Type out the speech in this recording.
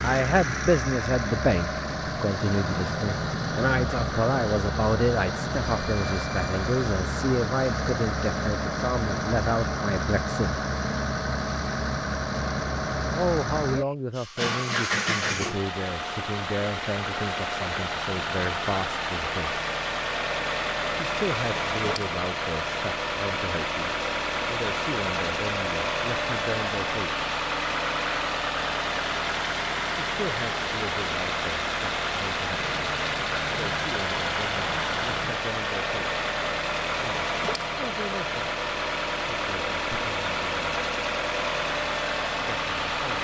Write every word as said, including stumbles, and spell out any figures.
I had business at the bank, continued the visitor. And I thought while I was about it, I'd step up to missus Passengers and see if I couldn't get her to come and let out my black suit. Oh, how long you have for me? You seem to be uh, sitting there trying to think of something to say very fast, visitor. She still had the little voucher stuck onto her teeth, whether she wondered when you left her burned their face. She still had the little voucher stuck onto her teeth, whether she wondered when you left her burned their face. Oh, never mind that, said Gordon, putting down the envelope. That was a hell of